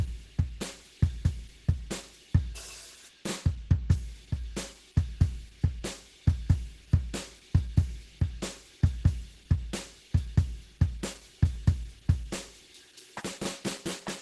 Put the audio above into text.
(no speech)